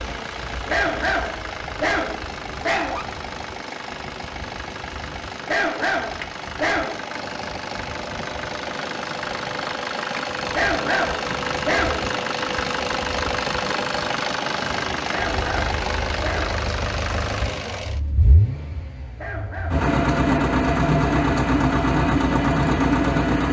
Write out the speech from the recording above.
(no speech)